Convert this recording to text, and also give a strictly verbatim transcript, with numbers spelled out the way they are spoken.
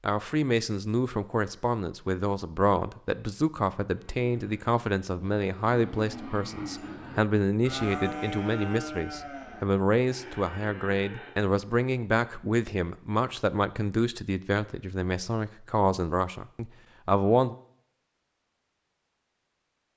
Our Freemasons knew from correspondence with those abroad that Bezúkhov had obtained the confidence of many highly placed persons, had been initiated into many mysteries, had been raised to a higher grade, and was bringing back with him much that might conduce to the advantage of the Masonic cause in Russia. Of one